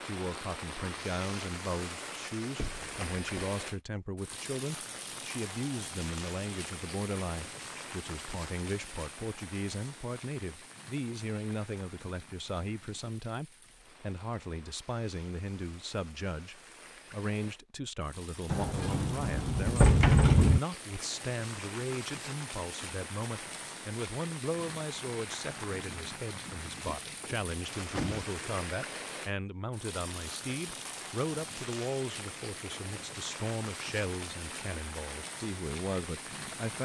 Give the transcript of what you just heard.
She wore cotton print gowns and bulged shoes, and when she lost her temper with the children, she abused them in the language of the borderline, which is part English, part Portuguese, and part native. These, hearing nothing of the Collector Sahib for some time, and heartily despising the Hindu sub-judge, arranged to start a little Mohram riot thereon. Notwithstand the rage and impulse of that moment, and with one blow of my sword separated his head from his body, challenged into mortal combat, and mounted on my steed, rode up to the walls of the fortress amidst a storm of shells and cannonballs. See who it was, but I